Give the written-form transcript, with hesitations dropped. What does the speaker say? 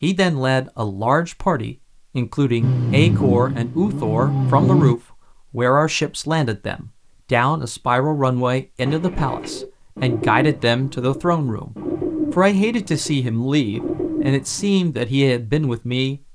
He then led a large party, including Acor and Uthor, from the roof, where our ships landed them, down a spiral runway into the palace, and guided them to the throne room. For I hated to see him leave, and it seemed that he had been with me